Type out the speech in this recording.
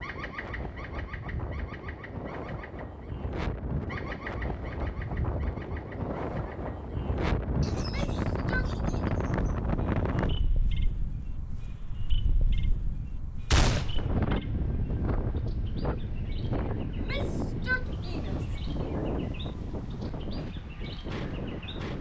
Mr. Penis.